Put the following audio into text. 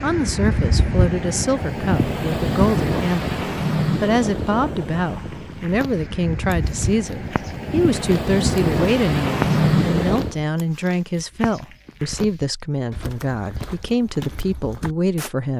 On the surface floated a silver cup with a golden handle, but as it bobbed about, whenever the king tried to seize it, he was too thirsty to wait any longer and knelt down and drank his fill. Received this command from God, he came to the people who waited for him